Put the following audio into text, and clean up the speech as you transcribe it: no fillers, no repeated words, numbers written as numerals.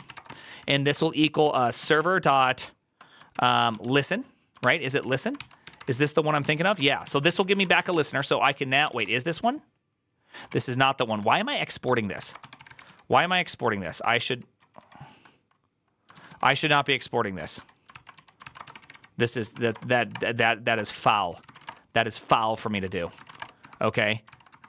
And this will equal server.listen, right? Is it listen? Is this the one I'm thinking of? Yeah. So this will give me back a listener. So I can now, wait, is this one? This is not the one. Why am I exporting this? Why am I exporting this? I should not be exporting this. This is that is foul. That is foul for me to do. Okay.